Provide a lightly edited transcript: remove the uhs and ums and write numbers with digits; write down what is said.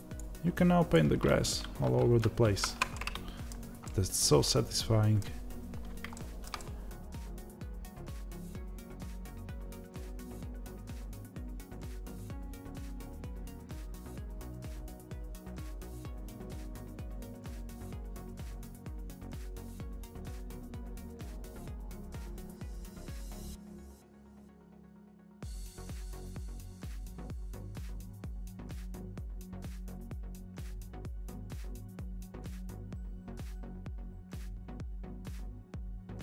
You can now paint the grass all over the place. That's so satisfying.